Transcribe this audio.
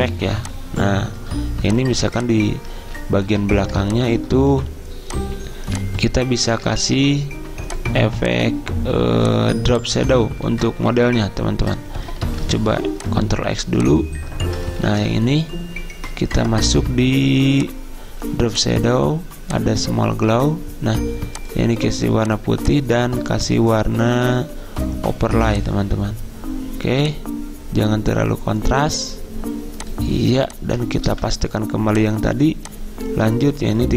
pack ya. Nah ini misalkan di bagian belakangnya itu kita bisa kasih efek drop shadow untuk modelnya teman-teman. Coba Ctrl X dulu. Nah yang ini kita masuk di drop shadow, ada small glow. Nah ini kasih warna putih dan kasih warna overlay teman-teman. Oke, jangan terlalu kontras. Iya, dan kita pastikan kembali yang tadi. Lanjut ya, ini